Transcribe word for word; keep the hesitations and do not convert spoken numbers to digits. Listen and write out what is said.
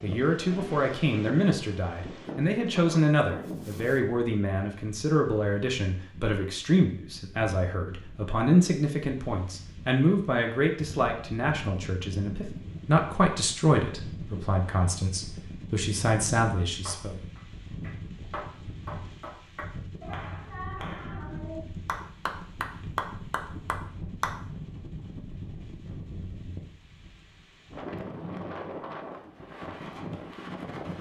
A year or two before I came, their minister died, and they had chosen another, a very worthy man of considerable erudition, but of extreme views, as I heard, upon insignificant points, and moved by a great dislike to national churches and Epiphany. Not quite destroyed it, replied Constance, though she sighed sadly as she spoke.